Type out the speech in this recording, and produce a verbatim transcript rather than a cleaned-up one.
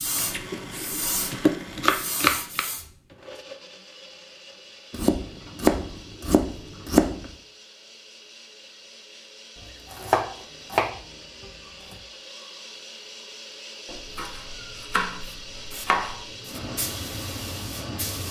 (no speech)